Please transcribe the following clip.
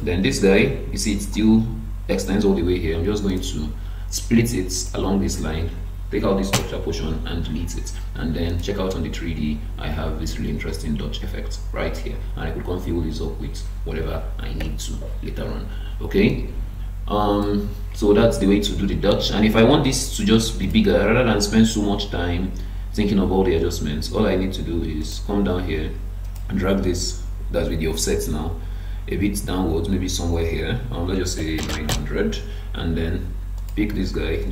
Then this guy, you see it still extends all the way here. I'm just going to split it along this line, take out this structure portion and delete it, and then check out on the 3D. I have this really interesting dodge effect right here, and I could come fill this up with whatever I need to later on. Okay, so that's the way to do the dodge. And if I want this to just be bigger, rather than spend so much time thinking of all the adjustments, all I need to do is come down here and drag this, that's with the offset now, a bit downwards, maybe somewhere here. Let's just say 900, and then pick this guy,